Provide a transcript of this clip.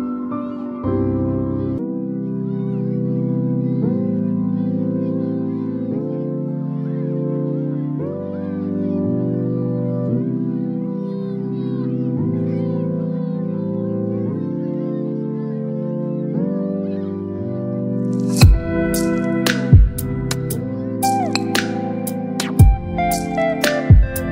(no speech)